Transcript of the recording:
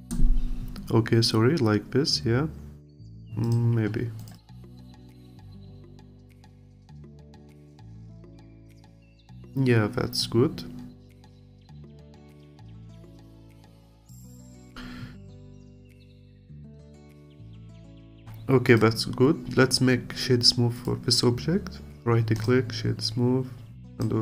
Okay, sorry, like this, yeah. Maybe. Yeah, that's good. Okay, that's good. Let's make shade smooth for this object. Right click, shade smooth, and